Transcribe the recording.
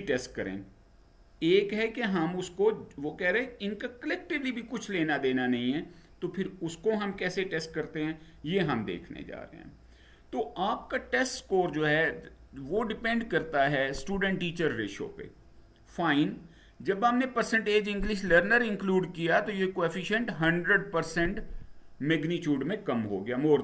Test करें। एक है कि हम उसको, वो कह रहे हैं इनका कलेक्टिवली भी कुछ लेना देना नहीं है, तो फिर उसको हम कैसे टेस्ट करते हैं ये हम देखने जा रहे हैं। तो आपका टेस्ट स्कोर जो है वो डिपेंड करता है स्टूडेंट टीचर रेशियो पे। फाइन, जब हमने परसेंटेज इंग्लिश लर्नर इंक्लूड किया तो ये कोएफिशिएंट 100% मैग्नीट्यूड में कम हो गया, मोर